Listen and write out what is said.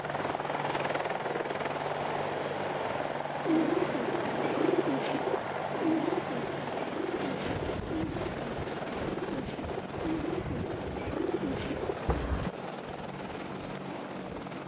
(no speech)